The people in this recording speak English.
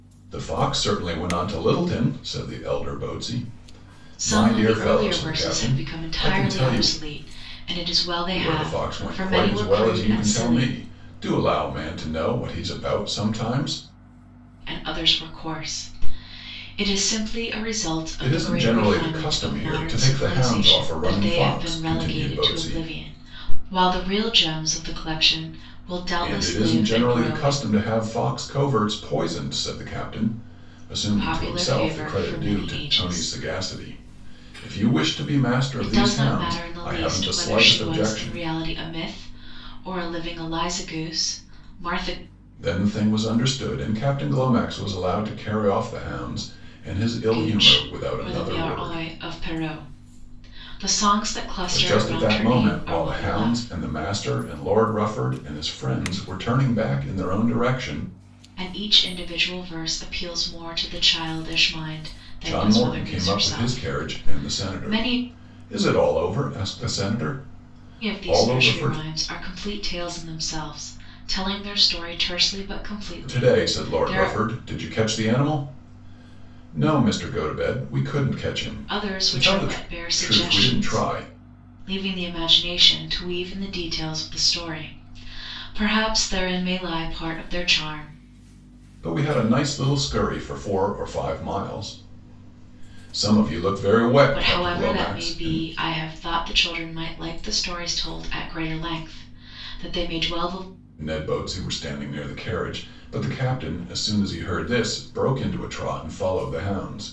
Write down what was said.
"The fox certainly went on to Littleton," said the elder Boatsey. "Some of the earlier verses have become entirely obsolete, and it is well they have, for many were crude and silly. Do allow a man to know what he's about sometimes. And others were coarse. It is simply a result of the great refinement of modern civilization that they have been relegated to oblivion, while the real gems of the collection will doubtless live and grow." "And it isn't generally the custom to have fox coverts poisoned," said the captain, assuming to himself the credit due to Tony's sagacity. "If you wish to be master of these hounds, I haven't the slightest objection." It does not matter in the least whether she was in reality a myth, or a living Eliza Goose, Martha... Then the thing was understood, and Captain Glomax was allowed to carry off the hounds and his ill humor without another word. Of Perrault. The songs that cluster just around at that moment, while the hounds and the master and Lord Rufford and his friends were turning back in their own direction, and each individual verse appeals more to the childish mind than John Morton came up with his carriage and the senator. "Is it all over?" asked the senator. Many of these nursery rhymes are complete tales in themselves, telling their story tersely but completely. "Today," said Lord Rufford, "did you catch the animal?" "No, Mr. Gotobed, we couldn't catch him." Others which are but bare suggestions, we didn't try, leaving the imagination to weave in the details of the story. Perhaps therein may lie part of their charm. "But we had a nice little scurry for 4 or 5 miles. Some of you look very wet." But however that may be, I have thought the children might like the stories told at greater length, that they may dwell... Ned Boatsey were standing near the carriage, but the captain, as soon as he heard this, broke into a trot and followed the hounds.